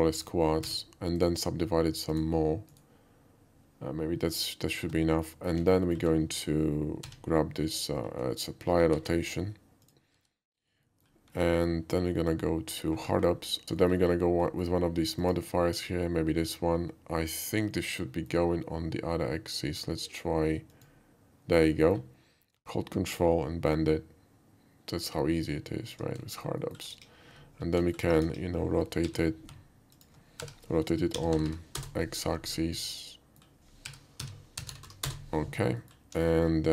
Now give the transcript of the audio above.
squads and then subdivided some more. Maybe that should be enough. And then we're going to grab this supply rotation. And then we're gonna go to hard ups. So then we're gonna go with one of these modifiers here, maybe this one. I think this should be going on the other axis. Let's try. There you go. Hold control and bend it. That's how easy it is, right? With hard ups. And then we can, you know, rotate it on x-axis. Okay, and